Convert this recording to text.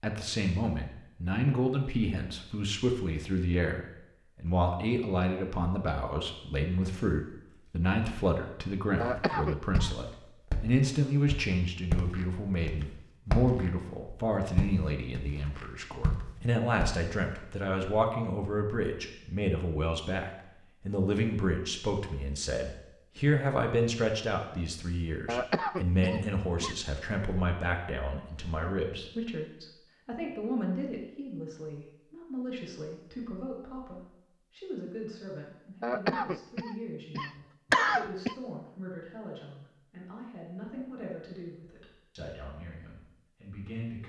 At the same moment, 9 golden peahens flew swiftly through the air, and while 8 alighted upon the boughs, laden with fruit, the 9th fluttered to the ground where the prince lay, and instantly was changed into a beautiful maiden, more beautiful far than any lady in the emperor's court. And at last I dreamt that I was walking over a bridge made of a whale's back, and the living bridge spoke to me and said, "Here have I been stretched out these 3 years, and men and horses have trampled my back down into my ribs." Richards, I think the woman did it heedlessly, not maliciously, to provoke Papa. She was a good servant, and had been with us 3 years, you know. It was Thorn murdered Helijon, and I had nothing whatever to do with it. Sat down near him, and began to